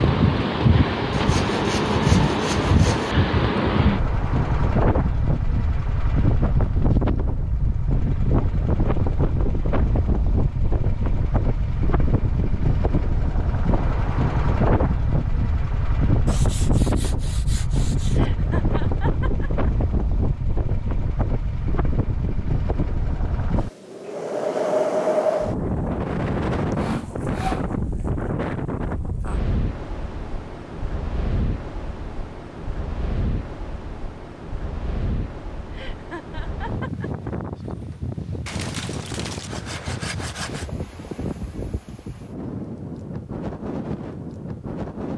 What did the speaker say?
(no speech)